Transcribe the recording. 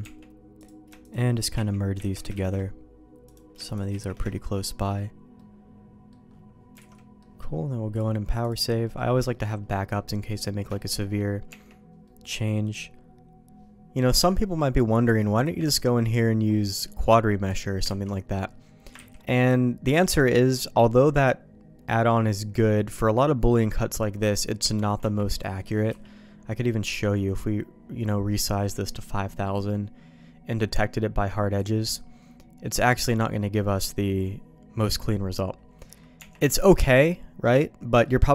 And just kind of merge these together. Some of these are pretty close by. Cool, then we'll go in and power save. I always like to have backups in case I make like a severe change. You know, some people might be wondering, why don't you just go in here and use QuadRemesher or something like that? And the answer is, although that add-on is good, for a lot of Boolean cuts like this, it's not the most accurate. I could even show you if we, you know, resize this to 5000 and detected it by hard edges. It's actually not going to give us the most clean result. It's okay, right? But you're probably